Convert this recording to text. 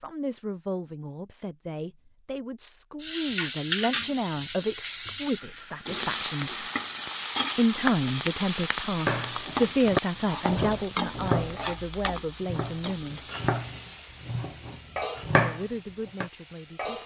From this revolving orb, said they would squeeze a luncheon hour of exquisite satisfactions. In time, the tempest passed. Sophia sat up and dabbled her eyes with the web of lace and linen. Whither the good-natured lady took